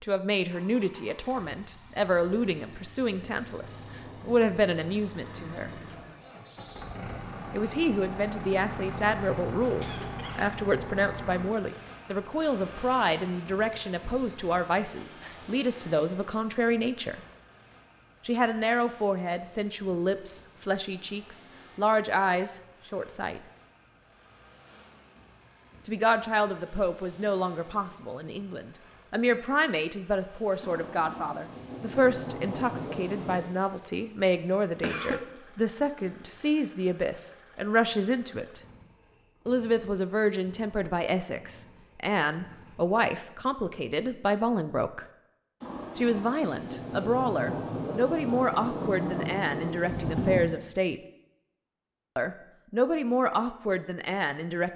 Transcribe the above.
To have made her nudity a torment, ever eluding and pursuing Tantalus, would have been an amusement to her. It was he who invented the athlete's admirable rules, afterwards pronounced by Morley. The recoils of pride in the direction opposed to our vices lead us to those of a contrary nature. She had a narrow forehead, sensual lips, fleshy cheeks, large eyes, short sight. To be godchild of the Pope was no longer possible in England. A mere primate is but a poor sort of godfather. The first, intoxicated by the novelty, may ignore the danger. The second sees the abyss and rushes into it. Elizabeth was a virgin tempered by Essex, Anne, a wife complicated by Bolingbroke. She was violent, a brawler, nobody more awkward than Anne in directing affairs of state.